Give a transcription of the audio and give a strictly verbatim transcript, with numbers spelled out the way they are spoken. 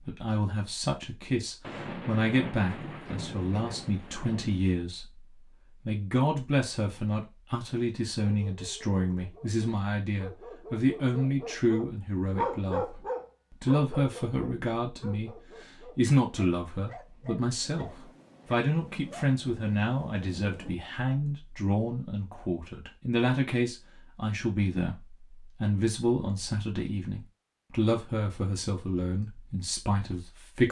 but I will have such a kiss when I get back as shall last me twenty years. May God bless her for not utterly disowning and destroying me. This is my idea of the only true and heroic love. To love her for her regard to me is not to love her, but myself. If I do not keep friends with her now, I deserve to be hanged, drawn, and quartered. In the latter case, I shall be there, and visible on Saturday evening. To love her for herself alone, in spite of fickle